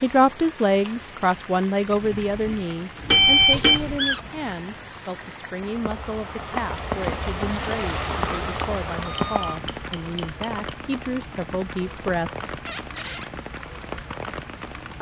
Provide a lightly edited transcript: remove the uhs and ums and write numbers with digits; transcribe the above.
He dropped his legs, crossed one leg over the other knee, and taking it in his hand, felt the springy muscle of the calf where it had been grazed the day before by his paw, and leaning back he drew several deep breaths.